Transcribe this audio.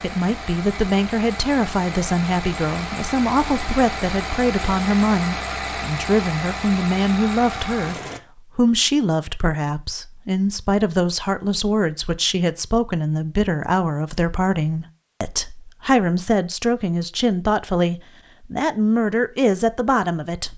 It might be that the banker had terrified this unhappy girl by some awful threat that had preyed upon her mind, and driven her from the man who loved her, whom she loved perhaps, in spite of those heartless words which she had spoken in the bitter hour of their parting. "It," Hiram said, stroking his chin thoughtfully, "that murder is at the bottom of it.